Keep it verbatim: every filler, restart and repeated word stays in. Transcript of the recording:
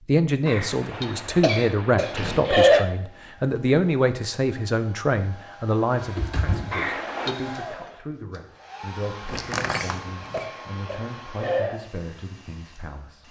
The engineer saw that he was too near the wreck to stop his train, and that the only way to save his own train and the lives of his passengers would be to cut through the wreck. Rudolph took the stadium and returned quite in despair to the king's palace.